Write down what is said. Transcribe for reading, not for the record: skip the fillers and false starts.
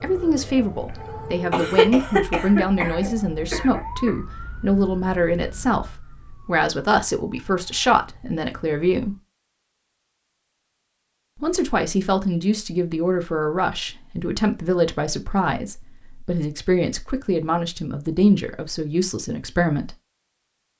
Everything is favorable. They have the wind, which will bring down their noises, and there's smoke, too. No little matter in itself. Whereas with us, it will be first a shot, and then a clear view. Once or twice he felt induced to give the order for a rush, and to attempt the village by surprise, but his experience quickly admonished him of the danger of so useless an experiment.